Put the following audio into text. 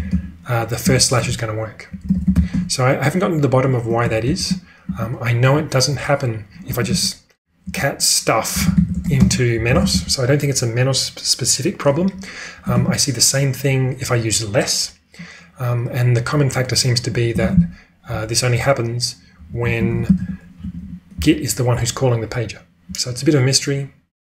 the first slash is going to work. So I haven't gotten to the bottom of why that is. I know it doesn't happen if I just cat stuff into Menos, so I don't think it's a Menos specific problem. I see the same thing if I use less, and the common factor seems to be that this only happens when Git is the one who's calling the pager. So it's a bit of a mystery.